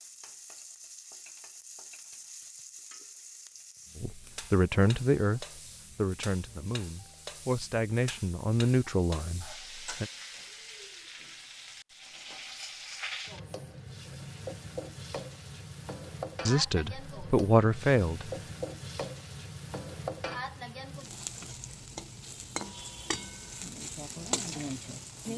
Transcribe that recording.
The return to the Earth, the return to the Moon, or stagnation on the neutral line. Existed, but water failed.